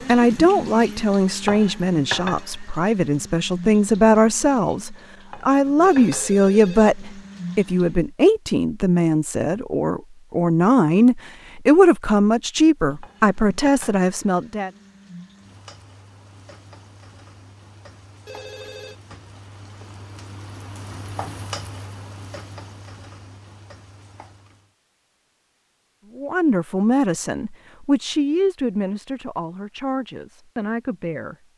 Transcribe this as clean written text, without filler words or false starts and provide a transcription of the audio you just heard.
And I don't like telling strange men in shops private and special things about ourselves. I love you, Celia, but if you had been 18, the man said, or 9, it would have come much cheaper. I protest that I have smelled dead. Wonderful medicine, which she used to administer to all her charges, than I could bear.